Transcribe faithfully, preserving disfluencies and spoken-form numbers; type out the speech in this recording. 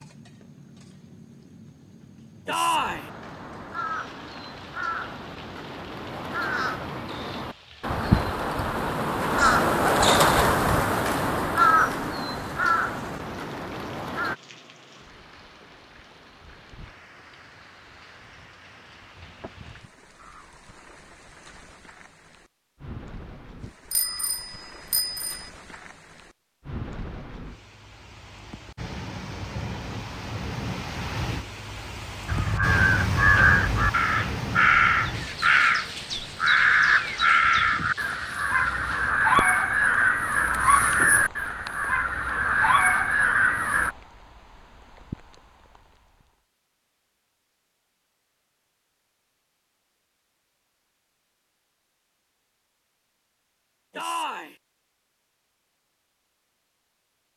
Die! Die!